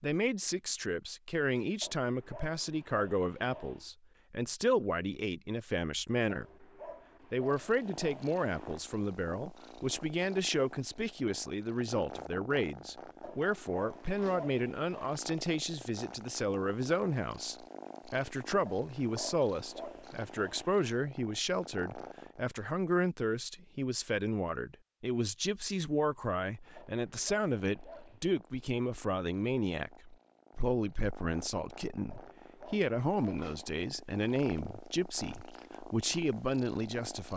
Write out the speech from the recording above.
They made 6 trips, carrying each time a capacity cargo of apples, and still Whitey ate in a famished manner. They were afraid to take more apples from the barrel, which began to show conspicuously the result of their raids. Wherefore, Penrod made an unostentatious visit to the cellar of his own house. After trouble, he was solaced. After exposure, he was sheltered. After hunger and thirst, he was fed and watered. It was Gypsy's war cry, and at the sound of it, Duke became a frothing maniac. Holy pepper and salt kitten. He had a home in those days, and a name, Gypsy, which he abundantly justified.